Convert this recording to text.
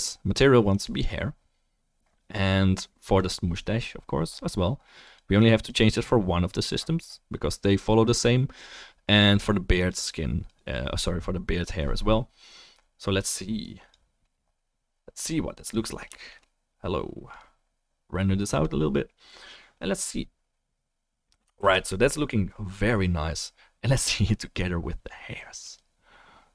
that material wants to be hair. And for the mustache, of course, as well. We only have to change it for one of the systems because they follow the same. And for the beard skin, for the beard hair as well. So let's see. Let's see what this looks like. Hello. Render this out a little bit. And let's see. Right, so that's looking very nice. And let's see it together with the hairs.